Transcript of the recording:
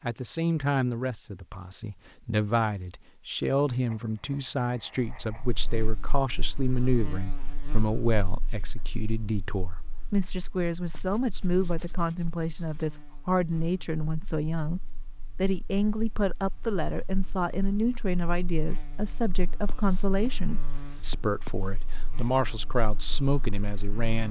At the same time, the rest of the posse, divided, shelled him from 2 side streets up which they were cautiously maneuvering from a well-executed detour. Mr. Squares was so much moved by the contemplation of this hard nature in one so young, that he angrily put up the letter and sought in a new train of ideas a subject of consolation. Spurt for it, the marshal's crowd smoking him as he ran,